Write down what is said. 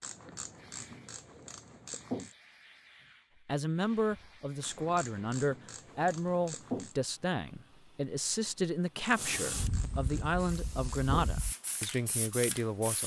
As a member of the squadron under Admiral D'Estaing, it assisted in the capture of the island of Grenada. He was drinking a great deal of water.